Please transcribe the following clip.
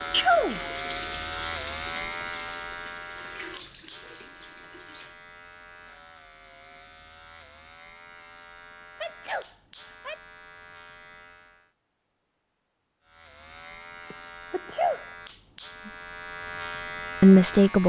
Choo! Unmistakable.